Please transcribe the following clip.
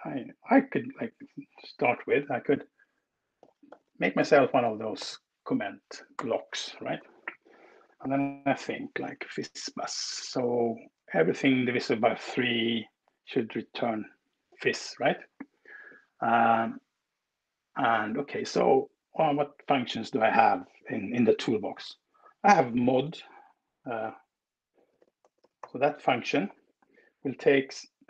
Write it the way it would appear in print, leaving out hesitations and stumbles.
I could start with, I could make myself one of those comment blocks, right? And then I think like FISBUS. So everything divisible by 3 should return FIS, right? And okay, so what functions do I have in the toolbox? I have mod. So that function will take